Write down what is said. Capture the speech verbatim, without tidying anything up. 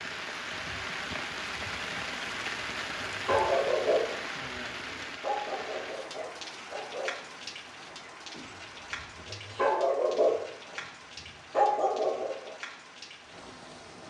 (no speech)